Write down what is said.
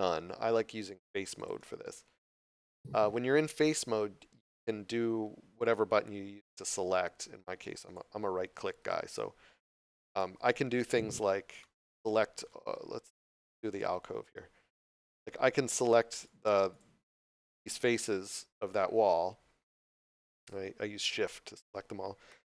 none. I like using face mode for this. When you're in face mode, you can do whatever button you use to select. In my case, I'm a right-click guy, so I can do things like select. Let's do the alcove here. Like I can select these faces of that wall. Right? I use Shift to select them all.